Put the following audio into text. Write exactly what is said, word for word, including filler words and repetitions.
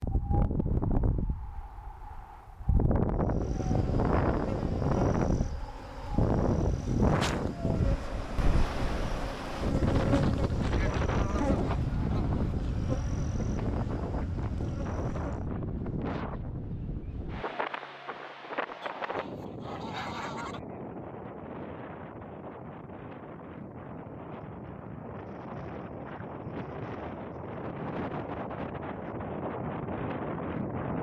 (no speech)